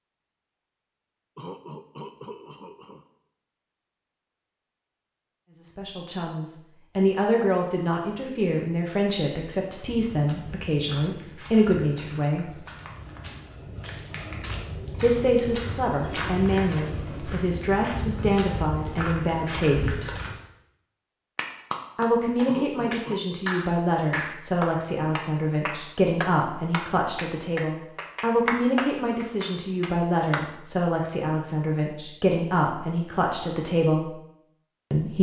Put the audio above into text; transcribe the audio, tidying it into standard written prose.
As a special chums, and the other girls did not interfere in their friendship except to tease them, occasionally, in a good-natured way. His face was clever and manly, but his dress was dandified and in bad taste. "I will communicate my decision to you by letter," said Alexey Alexandrovitch, getting up, and he clutched at the table. "I will communicate my decision to you by letter," said Alexey Alexandrovitch, getting up, and he clutched at the table. He